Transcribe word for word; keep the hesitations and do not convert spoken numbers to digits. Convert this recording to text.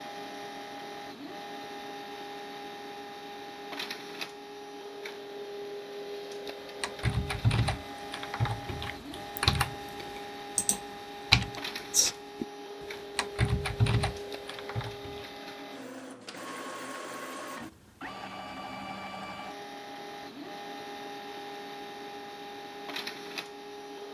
(no speech)